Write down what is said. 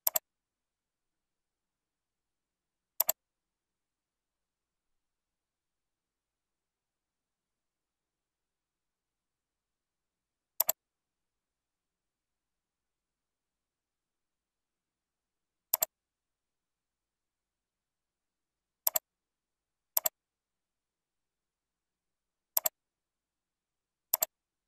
(no speech)